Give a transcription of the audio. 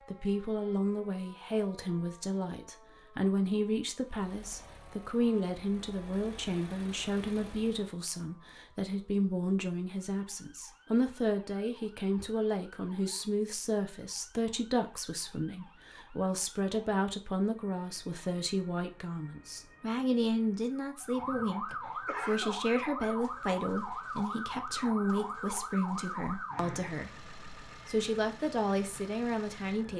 The people along the way hailed him with delight, and when he reached the palace, the queen led him to the royal chamber and showed him a beautiful son that had been born during his absence. On the third day he came to a lake on whose smooth surface 30 ducks were swimming, while spread about upon the grass were 30 white garments. Raggedy Ann did not sleep a wink, for she shared her bed with Fido, and he kept her awake whispering to her, all to her. So she left the dollies sitting around the tiny table